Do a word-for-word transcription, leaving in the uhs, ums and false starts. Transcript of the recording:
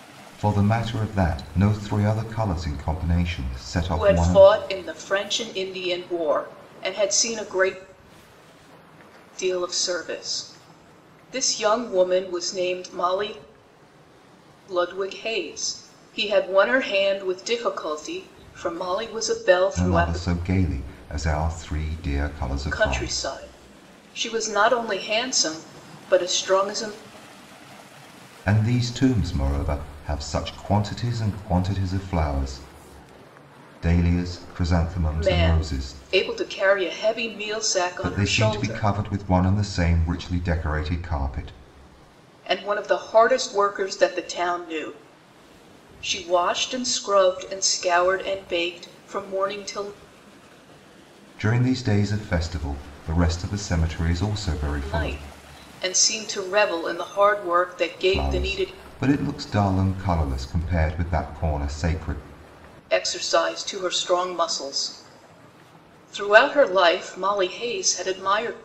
For the matter of that, no three other colors in combination set off one... Who had fought in the French and Indian War, and had seen a great deal of service. This young woman was named Molly Ludwig Hayes. He had won her hand with difficulty, for Molly was a belle throughout the so gaily as our three dear colors of countryside. She was not only handsome, but as strong as a... And these tombs, moreover, have such quantities and quantities of flowers, dahlias, chrysanthemums, Man, and roses, able to carry a heavy meal sack on her shoulder. But they seem to be covered with one and the same richly decorated carpet. And one of the hardest workers that the town knew. She washed and scrubbed and scoured and baked from morning till... During these days of festival, the rest of the cemetery is also very full. Night, and seemed to revel in the hard work that gave flowers, the needed... But it looks dull and colorless compared with that corner sacred exercise to her strong muscles. Throughout her life, Molly Hayes had admired